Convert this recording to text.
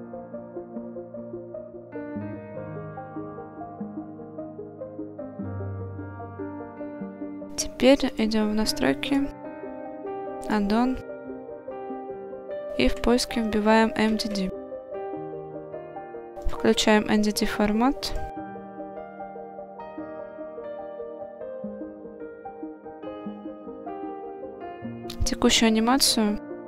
Теперь идем в настройки, аддон, и в поиске вбиваем MDD. Включаем NDT формат. Текущую анимацию